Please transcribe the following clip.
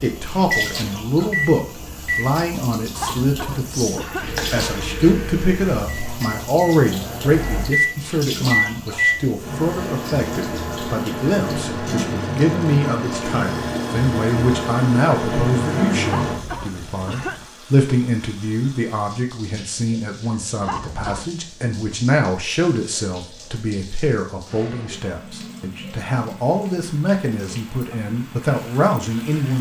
It toppled and a little book lying on it slid to the floor. As I stooped to pick it up, my already greatly disconcerted mind was still further affected by the glimpse which was given me of its title. The same way in which I now propose that you should, he replied, lifting into view the object we had seen at one side of the passage, and which now showed itself to be a pair of folding steps. To have all this mechanism put in without rousing anyone